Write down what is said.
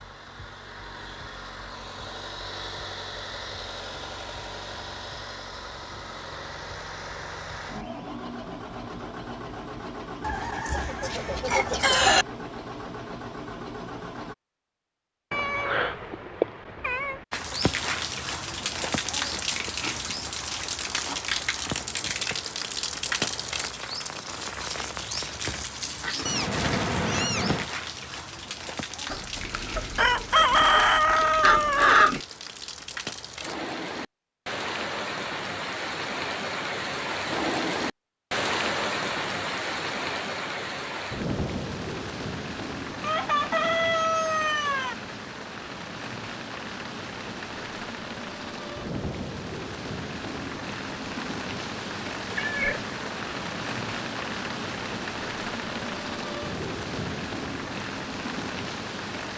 (no speech)